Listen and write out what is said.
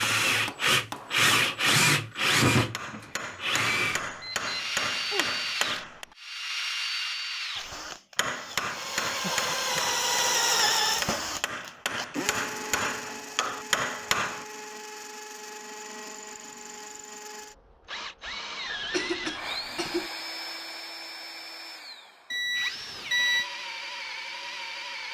(no speech)